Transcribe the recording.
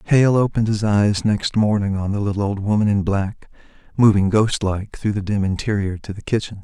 Hale opened his eyes next morning on the little old woman in black, moving ghost-like through the dim interior to the kitchen.